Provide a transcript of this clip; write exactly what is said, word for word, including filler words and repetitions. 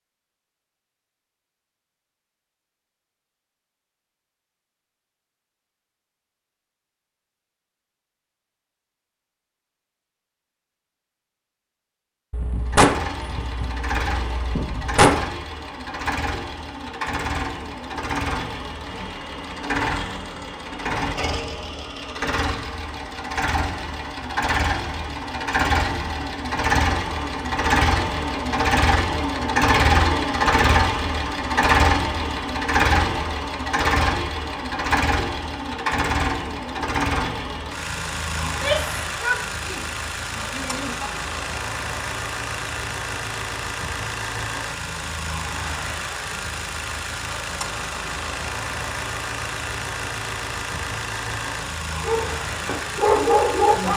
Wow.